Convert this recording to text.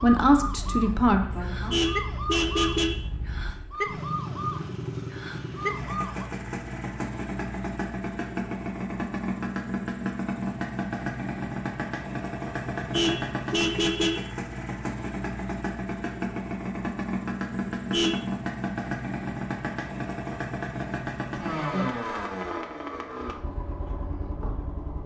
When asked to depart,